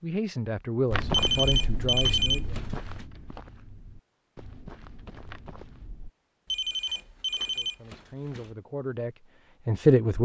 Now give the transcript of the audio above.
We hastened after Willis, plodding through dry, snowy air. From his cranes over the quarterdeck and fitted with